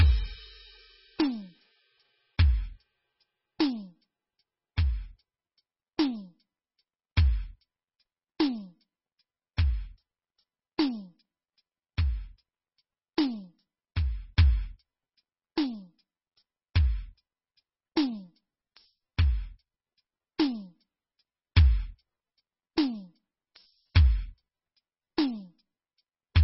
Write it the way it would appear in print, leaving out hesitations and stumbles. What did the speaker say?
(no speech)